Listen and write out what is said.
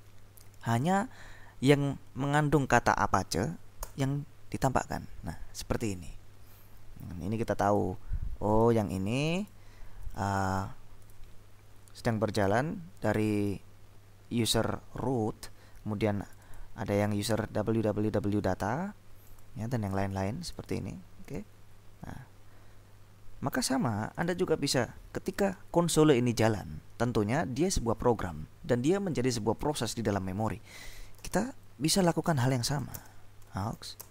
hanya yang mengandung kata Apache yang ditambahkan. Nah, seperti ini. Ini kita tahu, oh yang ini sedang berjalan dari user root, kemudian ada yang user www data, ya, dan yang lain-lain seperti ini. Oke. Nah, maka sama, Anda juga bisa ketika konsole ini jalan, tentunya dia sebuah program dan dia menjadi sebuah proses di dalam memori. Kita bisa lakukan hal yang sama. Aux.